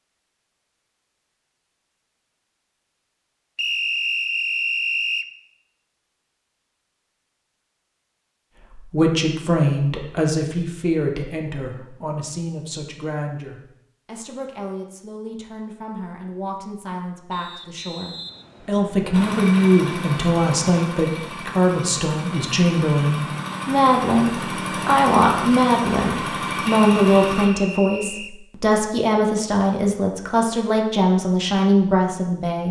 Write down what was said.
Wichet framed as if he feared to enter on a scene of such grandeur. Esterbrook Elliott slowly turned from her and walked in silence back to the shore. Elphick never knew until last night that Cardlestone was Chamberlain. Madeline, I want Madeline, moaned the low plaintive voice. Dusky amethystine islets clustered like gems on the shining breast of the bay.